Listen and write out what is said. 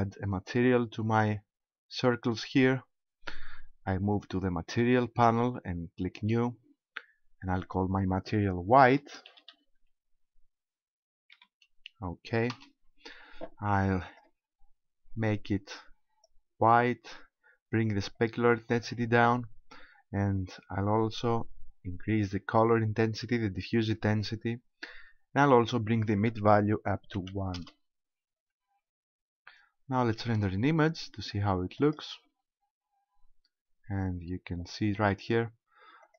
add a material to my circles here. I move to the material panel and click new, and I'll call my material white. Okay, I'll make it white, bring the specular intensity down, and I'll also increase the color intensity, the diffuse intensity, and I'll also bring the emit value up to 1. Now let's render an image to see how it looks. And you can see right here